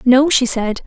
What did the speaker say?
No, she said.